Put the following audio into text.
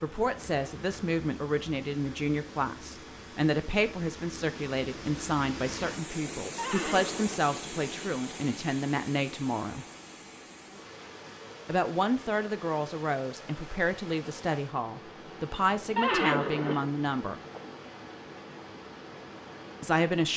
Report says that this movement originated in the junior class, and that a paper has been circulated and signed by certain pupils who pledged themselves to play truant and attend the matinee tomorrow. About 1/3 of the girls arose and prepared to leave the study hall, the Pi Sigma Tau being among the number. As I have been assured